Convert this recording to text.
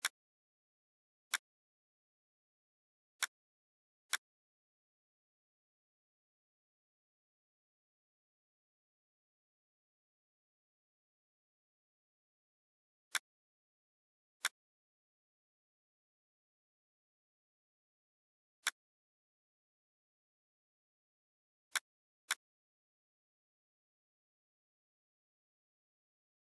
(no speech)